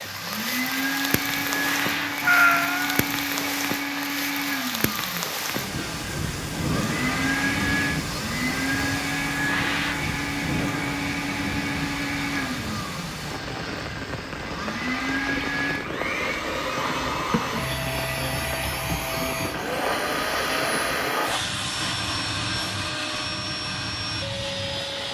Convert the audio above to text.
(no speech)